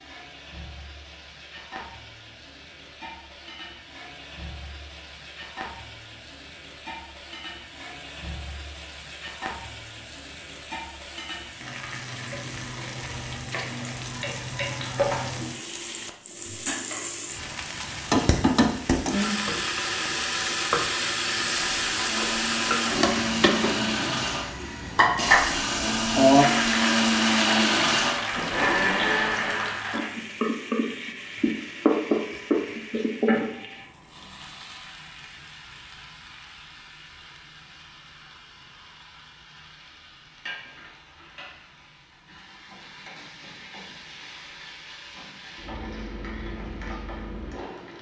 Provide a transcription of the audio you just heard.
(no speech)